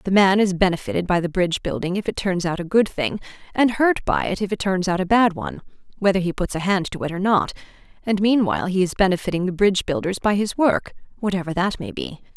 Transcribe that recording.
The man is benefited by the bridge building if it turns out a good thing, and hurt by it if it turns out a bad one, whether he puts a hand to it or not, and meanwhile he is benefiting the bridge builders by his work, whatever that may be.